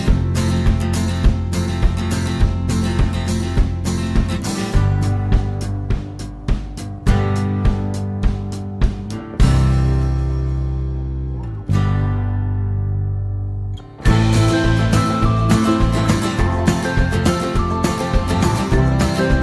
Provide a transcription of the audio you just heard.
(no speech)